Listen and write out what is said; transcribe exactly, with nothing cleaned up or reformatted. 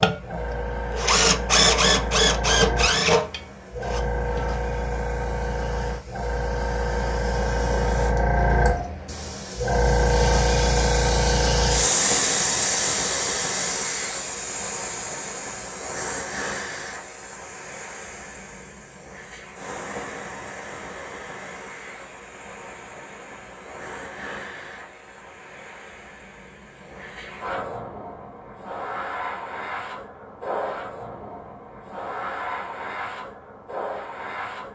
(no speech)